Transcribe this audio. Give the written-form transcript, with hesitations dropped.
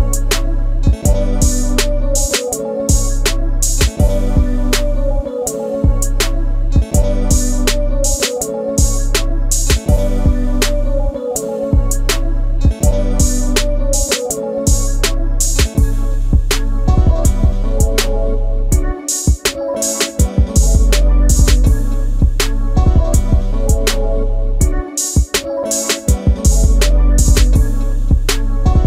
(no speech)